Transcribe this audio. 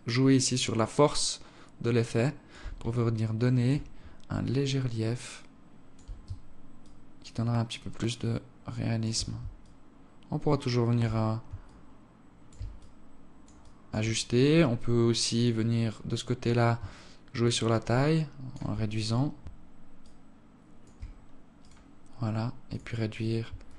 jouer ici sur la force de l'effet pour venir donner un léger relief qui donnera un petit peu plus de réalisme. On pourra toujours venir à ajuster. On peut aussi venir de ce côté-là jouer sur la taille en réduisant. Voilà, et puis réduire